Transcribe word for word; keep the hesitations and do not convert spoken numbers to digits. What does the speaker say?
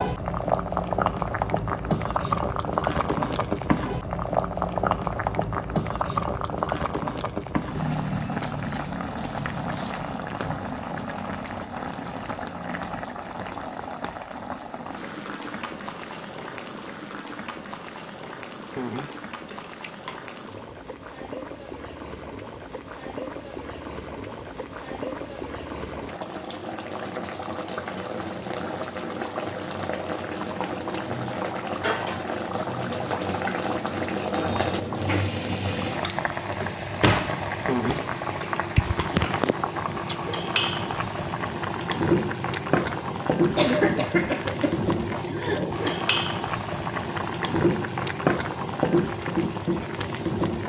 (no speech)